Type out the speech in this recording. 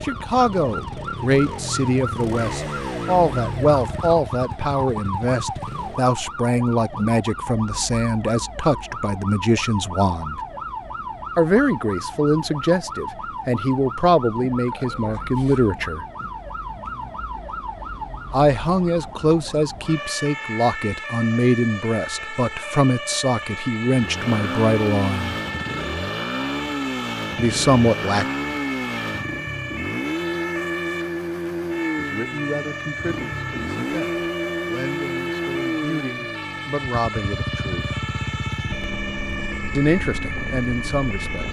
Chicago, great city of the West, all that wealth, all that power invest, thou sprang like magic from the sand as touched by the magician's wand, are very graceful and suggestive, and he will probably make his mark in literature. I hung as close as keepsake locket on maiden breast, but from its socket he wrenched my bridle arm. The somewhat written rather contributes to this effect, lending the story beauty, but robbing it of truth. It's interesting, and in some respects,